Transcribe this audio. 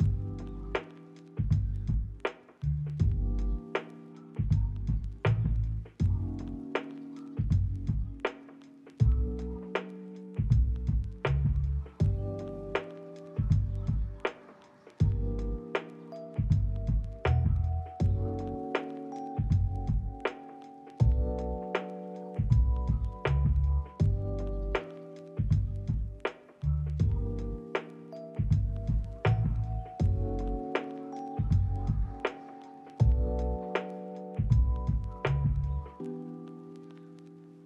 (no speech)